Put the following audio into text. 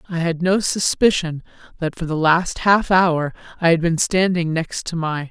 I had no suspicion that for the last half hour I had been standing next to my